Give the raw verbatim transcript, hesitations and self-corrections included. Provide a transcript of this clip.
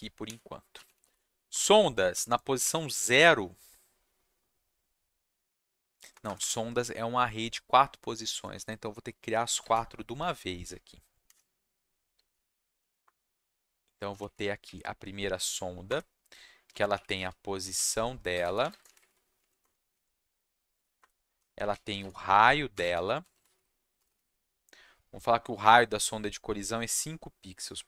aqui por enquanto. Sondas na posição zero. Não, sondas é um array de quatro posições, né? Então, eu vou ter que criar as quatro de uma vez aqui. Então, eu vou ter aqui a primeira sonda, que ela tem a posição dela. Ela tem o raio dela. Vamos falar que o raio da sonda de colisão é cinco pixels.